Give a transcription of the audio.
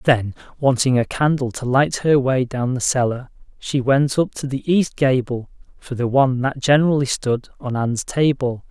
Then, wanting a candle to light her way down the cellar, she went up to the east gable, for the one that generally stood on Anne's table,